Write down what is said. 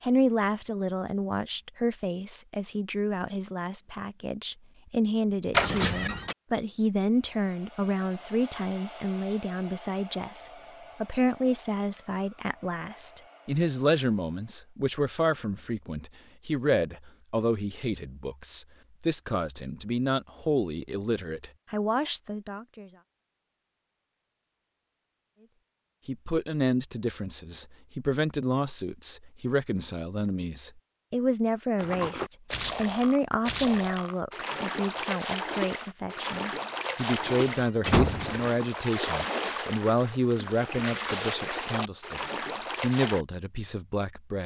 Henry laughed a little and watched her face as he drew out his last package and handed it to her. But he then turned around 3 times and lay down beside Jess, apparently satisfied at last. In his leisure moments, which were far from frequent, he read, although he hated books. This caused him to be not wholly illiterate. I washed the doctor's office. He put an end to differences. He prevented lawsuits. He reconciled enemies. It was never erased, and Henry often now looks at the account with great affection. He betrayed neither haste nor agitation, and while he was wrapping up the bishop's candlesticks, he nibbled at a piece of black bread.